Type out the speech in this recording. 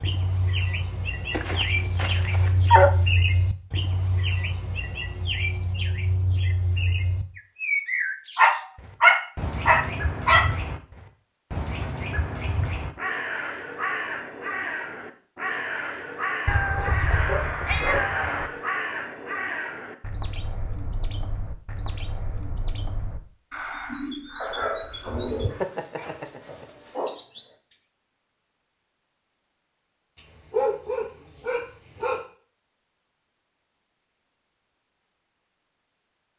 (no speech)